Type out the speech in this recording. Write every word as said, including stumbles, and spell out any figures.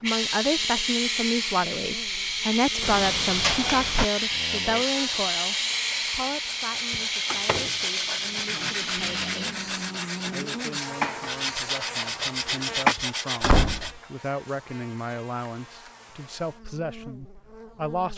Among other specimens from these waterways, our nets brought up some peacock-tailed Libellulan coral, polyps flattened into spiral shapes and unique to this part of the ocean. I would say moles were in possession of some ten thousand francs, without reckoning my allowance to self-possession. I lost